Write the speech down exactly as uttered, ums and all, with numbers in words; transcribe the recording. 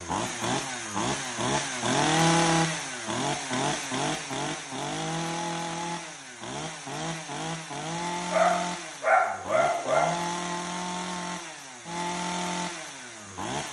(no speech)